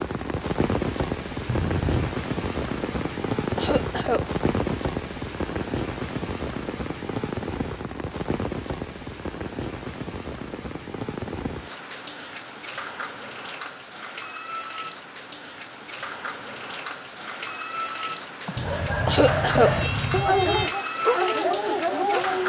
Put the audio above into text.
(no speech)